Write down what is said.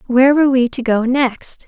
Where were we to go next?